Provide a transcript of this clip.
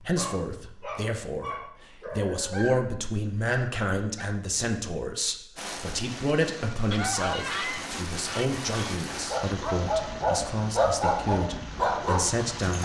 Henceforth, therefore, there was war between mankind and the centaurs, but he brought it upon himself through his own drunkenness. But fought as fast as they could and sat down